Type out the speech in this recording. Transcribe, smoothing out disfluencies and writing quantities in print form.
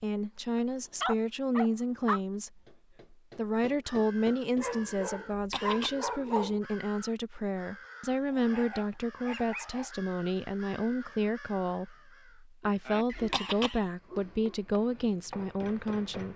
and China's spiritual needs and claims. The writer told many instances of God's gracious provision in answer to prayer. As I remembered Dr. Corbett's testimony and my own clear call, I felt that to go back would be to go against my own conscience.